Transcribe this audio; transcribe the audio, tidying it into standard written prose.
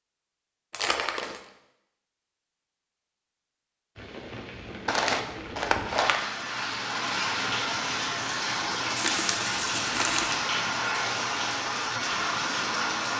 (no speech)